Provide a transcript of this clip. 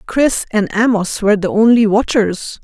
Chris and Amos were the only watchers.